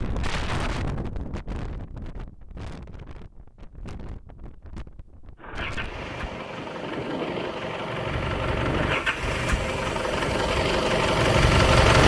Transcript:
(no speech)